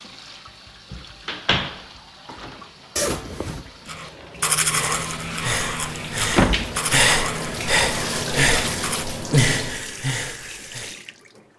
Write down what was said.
(no speech)